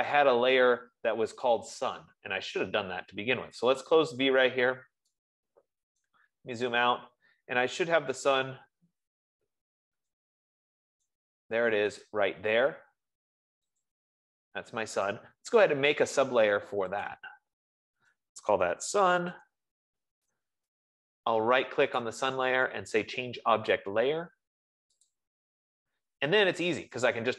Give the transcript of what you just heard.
I had a layer that was called sun, and I should have done that to begin with. So let's close V right here. Let me zoom out, and I should have the sun. There it is right there. That's my sun. Let's go ahead and make a sublayer for that. Let's call that sun. I'll right click on the sun layer and say change object layer. And then it's easy because I can just